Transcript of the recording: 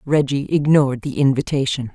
Reggie ignored the invitation.